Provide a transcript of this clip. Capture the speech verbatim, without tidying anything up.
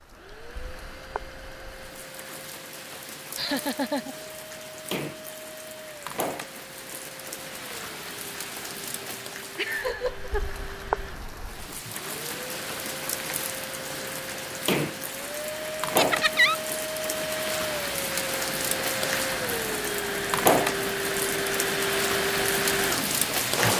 (no speech)